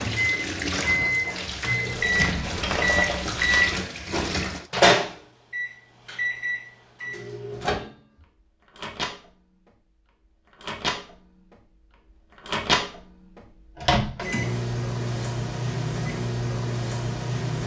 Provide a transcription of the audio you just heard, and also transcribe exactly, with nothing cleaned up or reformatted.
(no speech)